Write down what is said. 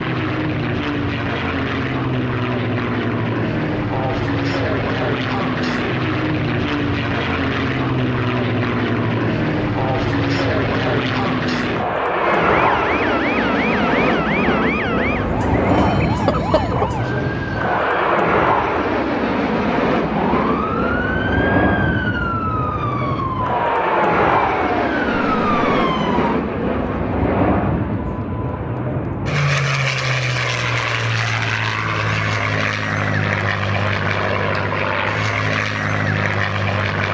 (no speech)